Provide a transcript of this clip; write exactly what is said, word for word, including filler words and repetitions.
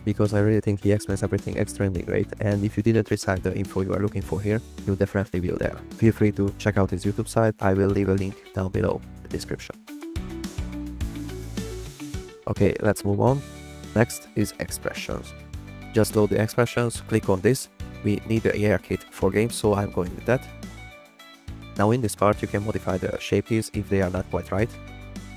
because I really think he explains everything extremely great, and if you didn't recite the info you are looking for here, you'll definitely be there. Feel free to check out his YouTube site. I will leave a link down below in the description. Okay, let's move on. Next is expressions. Just load the expressions, click on this. We need the A R kit for games, so I'm going with that. Now in this part you can modify the shape keys if they are not quite right.